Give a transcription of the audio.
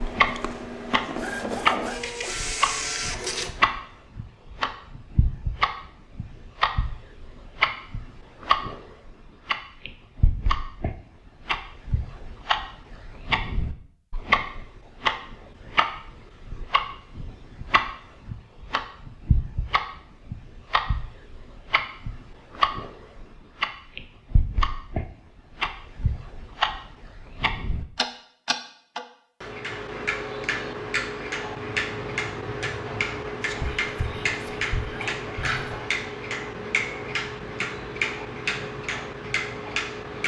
(no speech)